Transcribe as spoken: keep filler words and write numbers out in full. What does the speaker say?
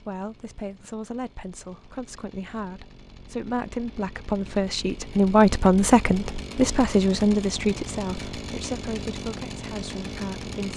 Well, this pencil was a lead pencil, consequently hard, so it marked in black upon the first sheet and in white upon the second. This passage was under the street itself, which separated Fouquet's house from the park in